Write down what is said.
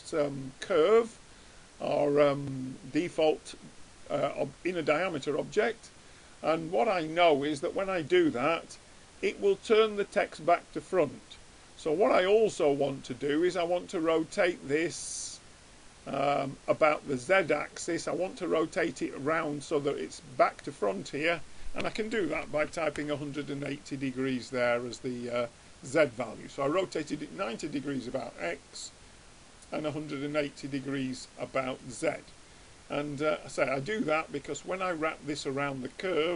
curve, our default inner diameter object, and what I know is that when I do that, it will turn the text back to front. So what I also want to do is I want to rotate this about the z-axis. I want to rotate it around so that it's back to front here, and I can do that by typing 180 degrees there as the z value. So I rotated it 90 degrees about x and 180 degrees about z. And I say I do that because when I wrap this around the curve,